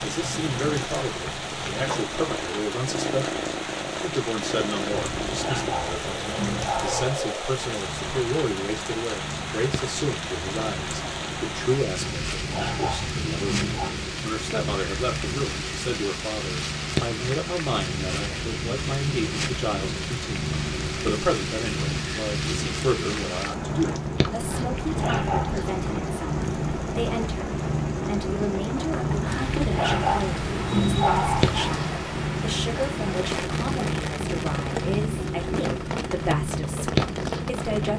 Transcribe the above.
Does this seem very probable? The actual perpetrator was unsuspecting. Winterbourne said no more, dismissed the matter from his mind. The sense of personal superiority wasted away. Grace assumed in his eyes the true aspect of the actress in the other room. When her stepmother had left the room, she said to her father, "I have made up my mind that I should let my engagement to Giles continue. For the present, at any rate, until I can see further what I ought to do." A smoky tavern prevented itself. They entered, and the remainder of the confidential interview was lost in shadow. The sugar from which the comedy has derived is, I think, the best of sweet. Its digestion